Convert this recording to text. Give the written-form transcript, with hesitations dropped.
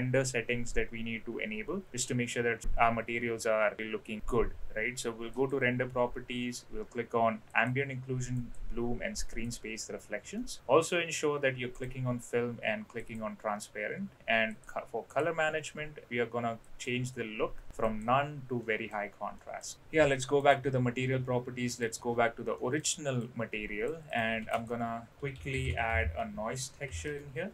render settings that we need to enable just to make sure that our materials are looking good, right? So we'll go to render properties, we'll click on ambient occlusion, bloom, and screen space reflections. Also ensure that you're clicking on film and clicking on transparent. And for color management, we are gonna change the look from none to very high contrast. Yeah, let's go back to the material properties. Let's go back to the original material, and I'm gonna quickly add a noise texture in here.